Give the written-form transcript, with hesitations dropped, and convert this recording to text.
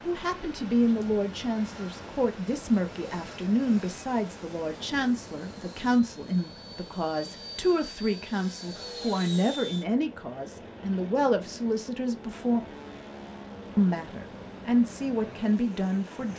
who happened to be in the Lord Chancellor's court this murky afternoon, besides the Lord Chancellor, the counsel in the cause, 2 or 3 counsel who are never in any cause, and the well of solicitors before matter, and see what can be done for